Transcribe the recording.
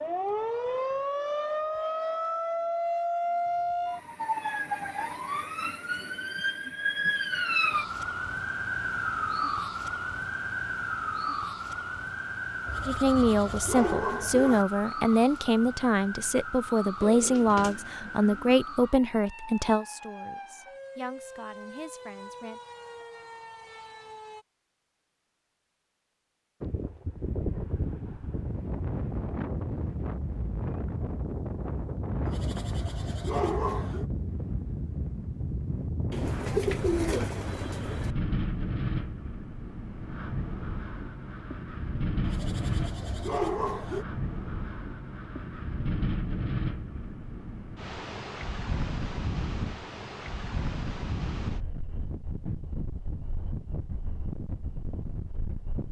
The evening meal was simple, soon over, and then came the time to sit before the blazing logs on the great open hearth and tell stories. Young Scott and his friends ran.